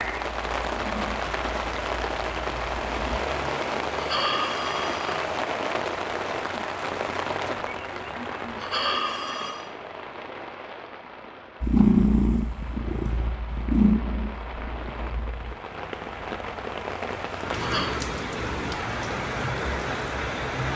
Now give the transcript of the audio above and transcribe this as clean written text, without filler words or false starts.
(no speech)